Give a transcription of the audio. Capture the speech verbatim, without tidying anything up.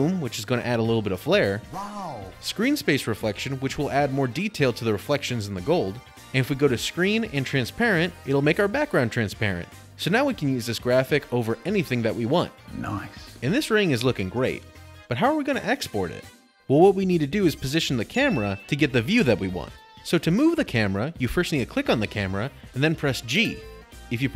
which is going to add a little bit of flare. Wow. Screen space reflection, which will add more detail to the reflections in the gold. And if we go to screen and transparent, it'll make our background transparent. So now we can use this graphic over anything that we want. Nice. And this ring is looking great, but how are we going to export it? Well, what we need to do is position the camera to get the view that we want. So to move the camera, you first need to click on the camera and then press G. If you